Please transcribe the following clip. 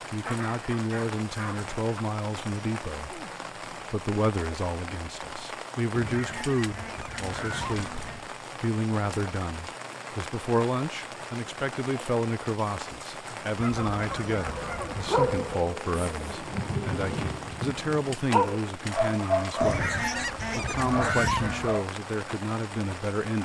You cannot be more than 10 or 12 miles from the depot, but the weather is all against us. We've reduced food, also sleep, feeling rather done. Just before lunch, unexpectedly fell into crevasses. Evans and I together. A second fall for Evans, and I can't. It's a terrible thing to lose a companion this way. The calm reflection shows that there could not have been a better ending